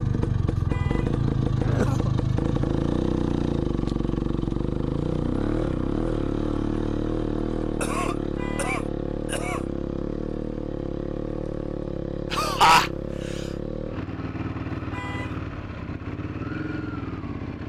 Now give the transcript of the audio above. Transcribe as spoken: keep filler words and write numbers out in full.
(no speech)